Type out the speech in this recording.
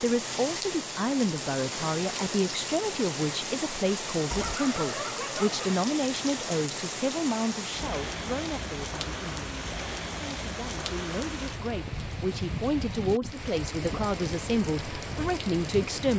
There is also the island of Barataria, at the extremity of which is a place called the Temple, which denomination it owes to several mounds of shells thrown up there by the Indians. Senator Gully, being loaded with grape, which he pointed towards the place where the crowd was assembled, threatening to exterminate